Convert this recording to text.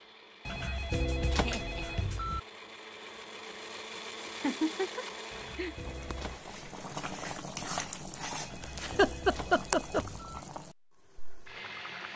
(no speech)